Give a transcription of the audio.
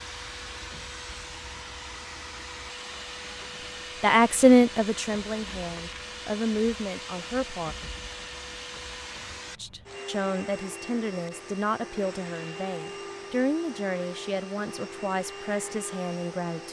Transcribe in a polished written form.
The accident of a trembling hand, of a movement on her part, shown that his tenderness did not appeal to her in vain. During the journey, she had once or twice pressed his hand in gratitude.